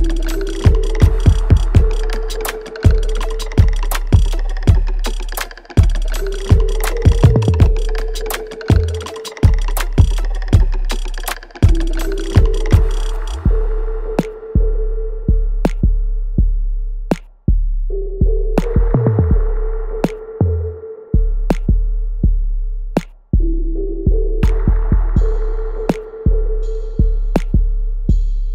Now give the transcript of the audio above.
(no speech)